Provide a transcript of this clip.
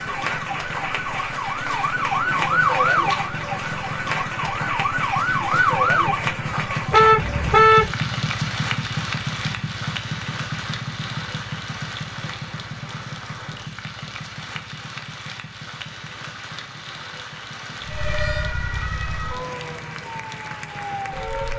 (no speech)